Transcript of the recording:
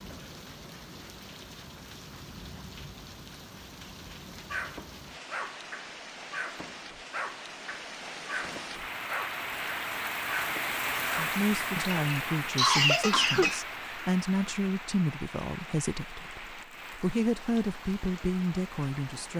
Most Italian creatures in existence, and naturally timid withal hesitated, for he had heard of people being decoyed into strange